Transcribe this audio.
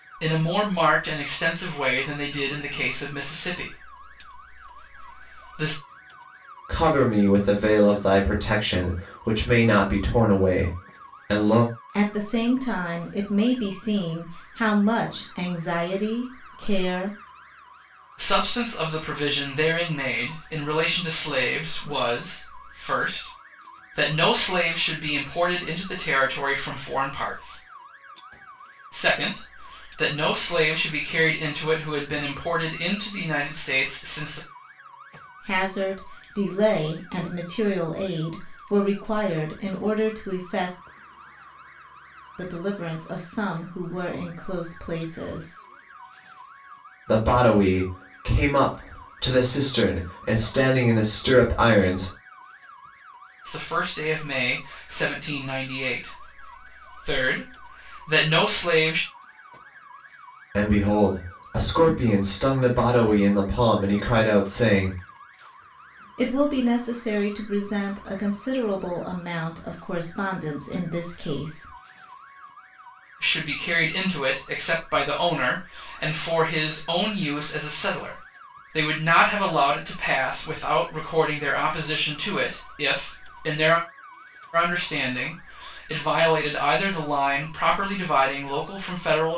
in a more marked and extensive way than they did in the case of Mississippi. Cover me with the veil of thy protection, which may not be torn away, and look. At the same time, it may be seen how much anxiety, care, substance of the provision therein made in relation to slaves was, first, that no slaves should be imported into the territory from foreign parts. Second, that no slave should be carried into it who had been imported into the United States since the hazard, delay, and material aid were required in order to effect the deliverance of some who were in close places. The Badawi came up to the cistern, and standing in the stirrup irons. It's the first day of May, 1798. Third, that no slave. And behold, a scorpion stung the Badawi in the palm, and he cried out, saying, "It will be necessary to present a considerable amount of correspondence in this case." Should be carried into it except by the owner, and for his own use as a settler. They would not have allowed it to pass without recording their opposition to it if, in their understanding, it violated either the line properly dividing local from federal